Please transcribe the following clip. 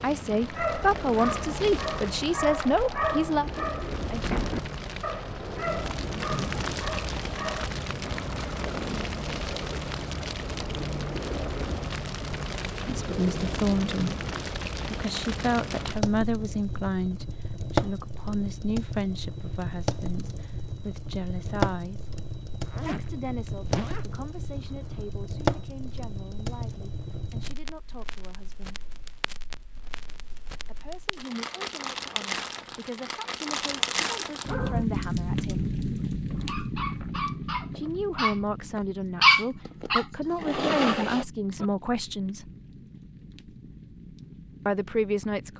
I say Papa wants to sleep, but she says no, he's laughing. whispered Mr. Thornton, because she felt that her mother was inclined to look upon this new friendship of her husband's with jealous eyes. Thanks to Denísov, the conversation at table soon became general and lively, and she did not talk to her husband. A person whom we also like to honor, because the fact in the case prevents us from throwing the hammer at him. She knew her remarks sounded unnatural, but could not refrain from asking some more questions. Are the previous night's